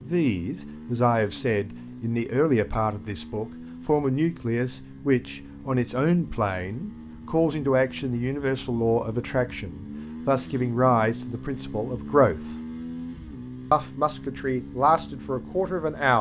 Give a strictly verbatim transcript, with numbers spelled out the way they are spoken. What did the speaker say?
These, as I have said in the earlier part of this book, form a nucleus which, on its own plane, calls into action the universal law of attraction, thus giving rise to the principle of growth. Tough musketry lasted for a quarter of an hour.